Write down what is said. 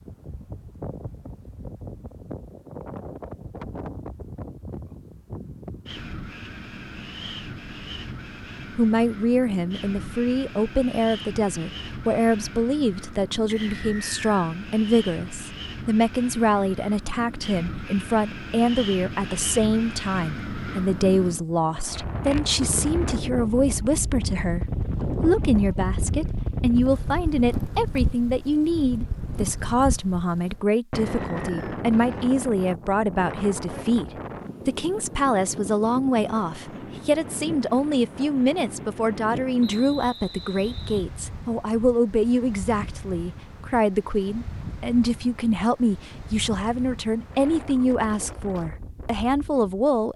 who might rear him in the free, open air of the desert, where Arabs believed that children became strong and vigorous. The Meccans rallied and attacked him in front and the rear at the same time, and the day was lost. Then she seemed to hear a voice whisper to her, "Look in your basket, and you will find in it everything that you need." This caused Muhammad great difficulty and might easily have brought about his defeat. The king's palace was a long way off, yet it seemed only a few minutes before Dadarim drew up at the great gates. "Oh, I will obey you exactly," cried the queen, "and if you can help me, you shall have in return anything you ask for." A handful of wool